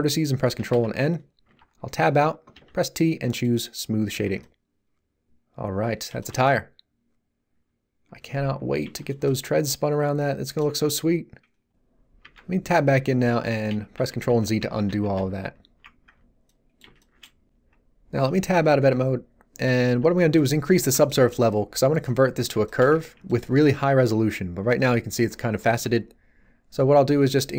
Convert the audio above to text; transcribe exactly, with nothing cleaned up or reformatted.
vertices and press Control and N. I'll tab out, press T, and choose Smooth Shading. All right, that's a tire. I cannot wait to get those treads spun around that. It's going to look so sweet. Let me tab back in now and press Control and Z to undo all of that. Now let me tab out of edit mode, and what I'm going to do is increase the subsurface level because I want to convert this to a curve with really high resolution. But right now you can see it's kind of faceted. So what I'll do is just